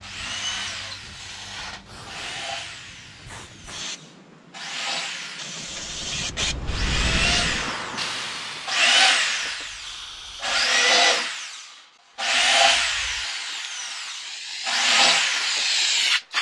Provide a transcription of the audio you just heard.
(no speech)